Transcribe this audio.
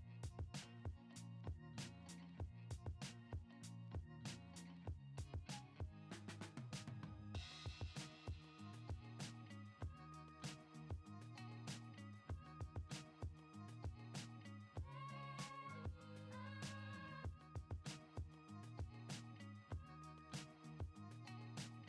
(no speech)